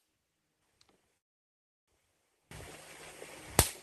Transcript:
(no speech)